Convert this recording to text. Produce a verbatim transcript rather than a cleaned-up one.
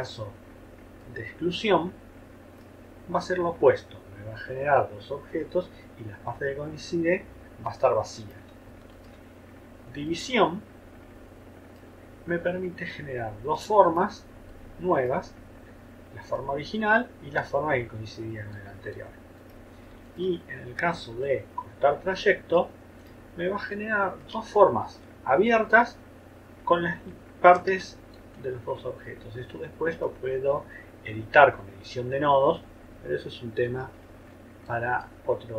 caso de exclusión va a ser lo opuesto, me va a generar dos objetos y la parte que coincide va a estar vacía. División me permite generar dos formas nuevas, la forma original y la forma que coincidía con el anterior. Y en el caso de cortar trayecto me va a generar dos formas abiertas con las partes de los dos objetos. Esto después lo puedo editar con edición de nodos, pero eso es un tema para otro